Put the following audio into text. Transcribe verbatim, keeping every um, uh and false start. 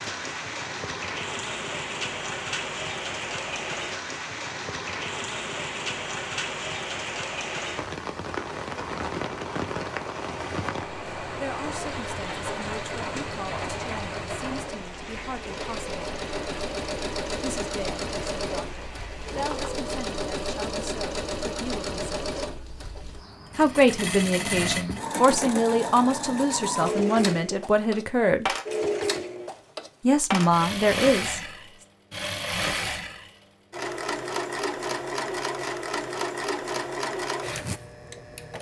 There are circumstances in which what you call Christianity seems to me to be hardly possible. Missus Dale, said the doctor, Belle has consented that it shall be so, but you will consent. How great had been the occasion, forcing Lily almost to lose herself in wonderment at what had occurred. Yes, Mamma, there is.